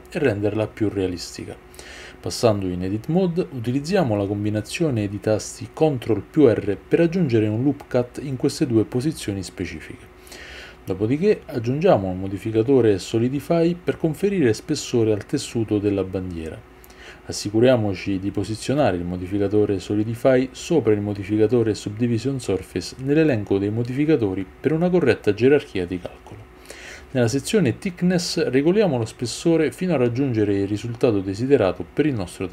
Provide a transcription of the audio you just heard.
e renderla più realistica. Passando in Edit Mode, utilizziamo la combinazione di tasti CTRL+R per aggiungere un loop cut in queste due posizioni specifiche. Dopodiché aggiungiamo un modificatore Solidify per conferire spessore al tessuto della bandiera. Assicuriamoci di posizionare il modificatore Solidify sopra il modificatore Subdivision Surface nell'elenco dei modificatori per una corretta gerarchia di calcolo. Nella sezione Thickness regoliamo lo spessore fino a raggiungere il risultato desiderato per il nostro